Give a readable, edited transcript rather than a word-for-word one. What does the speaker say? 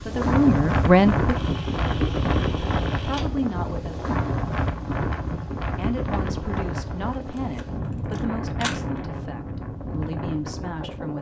But the rumor ran probably not with us either, and at once produced not a panic, but the most excellent effect, only being smashed from